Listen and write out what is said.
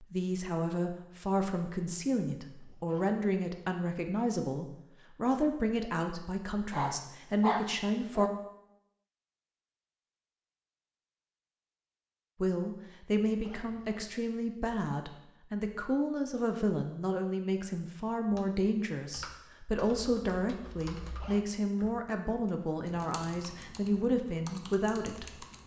These, however, far from concealing it, or rendering it unrecognizable, rather bring it out by contrast, and make it shine forth. They may become extremely bad, and the coolness of a villain not only makes him far more dangerous, but also directly makes him more abominable in our eyes than he would have been without it.